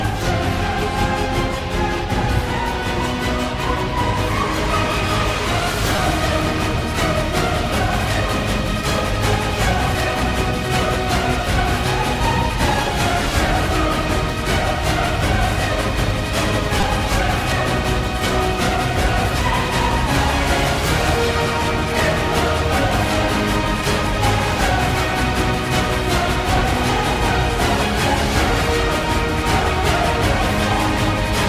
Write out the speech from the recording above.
(no speech)